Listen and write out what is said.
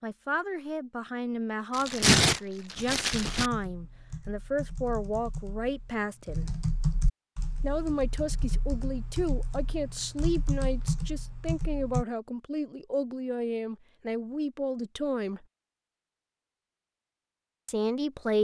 My father hid behind a mahogany tree just in time, and the first boar walked right past him. Now that my tusk is ugly too, I can't sleep nights just thinking about how completely ugly I am, and I weep all the time. Sandy played